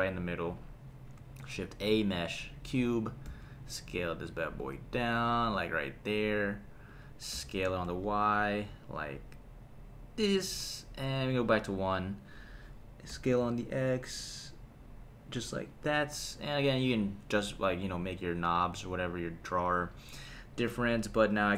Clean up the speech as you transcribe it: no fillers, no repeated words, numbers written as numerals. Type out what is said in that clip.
right in the middle. Shift A, mesh, cube. Scale this bad boy down, like right there. Scale it on the Y, like this. And we go back to 1. Scale on the X, just like that. And again, you can just like, you know, make your knobs or whatever, your drawer different. But now